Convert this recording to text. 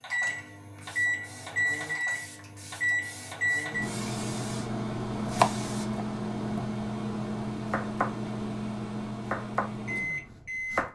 (no speech)